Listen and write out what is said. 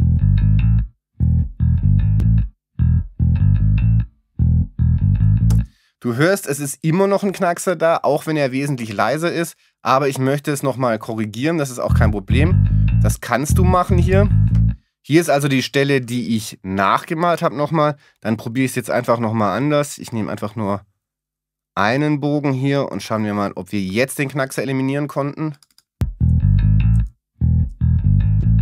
Du hörst, es ist immer noch ein Knackser da, auch wenn er wesentlich leiser ist. Aber ich möchte es nochmal korrigieren, das ist auch kein Problem. Das kannst du machen hier. Hier ist also die Stelle, die ich nachgemalt habe nochmal. Dann probiere ich es jetzt einfach nochmal anders. Ich nehme einfach nur einen Bogen hier und schauen wir mal, ob wir jetzt den Knackser eliminieren konnten.